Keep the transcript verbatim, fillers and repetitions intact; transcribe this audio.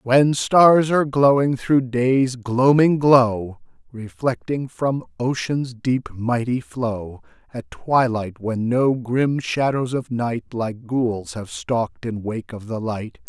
when stars are glowing through day's gloaming glow, reflecting from ocean's deep mighty flow, at twilight when no grim shadows of night like ghouls have stalked in wake of the light,